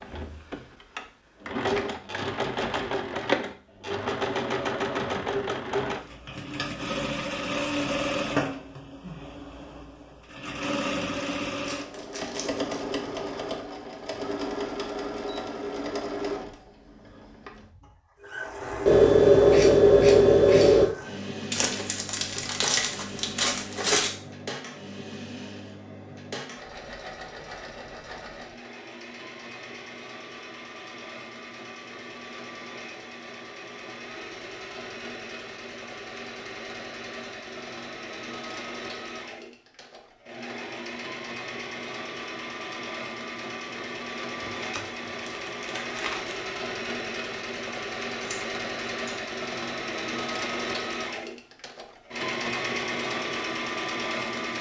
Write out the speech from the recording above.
(no speech)